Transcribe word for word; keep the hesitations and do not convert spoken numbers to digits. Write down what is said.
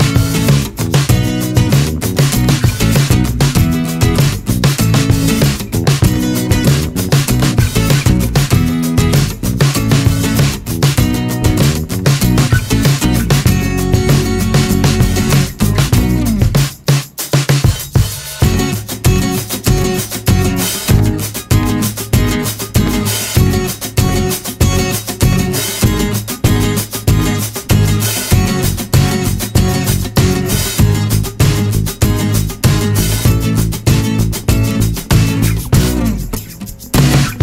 (no speech)